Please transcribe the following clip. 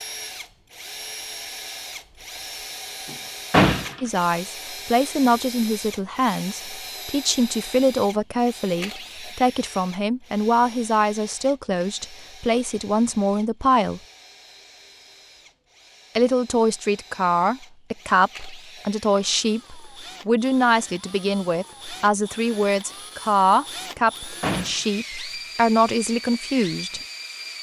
His eyes, place an object in his little hands, teach him to feel it over carefully, take it from him, and while his eyes are still closed, place it once more in the pile. A little toy street car, a cup, and a toy sheep would do nicely to begin with, as the three words car, cup, and sheep are not easily confused.